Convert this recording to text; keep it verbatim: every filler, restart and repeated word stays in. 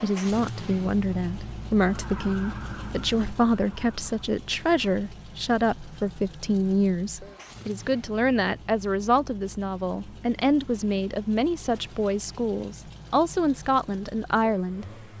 "It is not to be wondered at," remarked the King, "that your father kept such a treasure shut up for fifteen years. It is good to learn that, as a result of this novel, an end was made of many such boys' schools, also in Scotland and Ireland.